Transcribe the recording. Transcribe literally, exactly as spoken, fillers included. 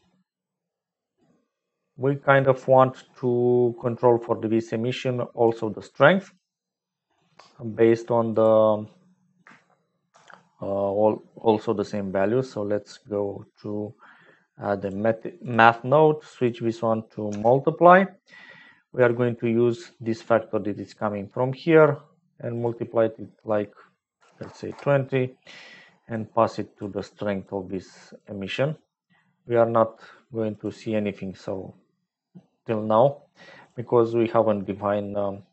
We kind of want to control for this emission also the strength based on the uh, all, also the same values. So let's go to uh, the math, math node, switch this one to multiply. We are going to use this factor that is coming from here and multiply it like, let's say twenty, and pass it to the strength of this emission. We are not going to see anything so till now because we haven't defined um,